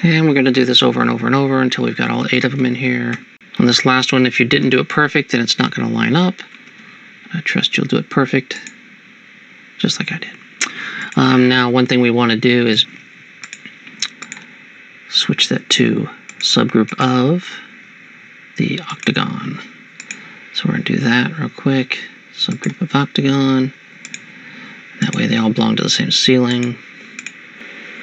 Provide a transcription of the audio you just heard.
And we're going to do this over and over and over until we've got all 8 of them in here. On this last one, if you didn't do it perfect, then it's not going to line up. I trust you'll do it perfect, just like I did. Now, one thing we want to do is switch that to subgroup of the octagon. So we're going to do that real quick. Subgroup of octagon. That way they all belong to the same ceiling.